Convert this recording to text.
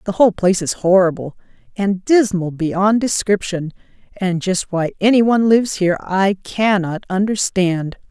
The whole place is horrible and dismal beyond description, and just why anyone lives here I cannot understand."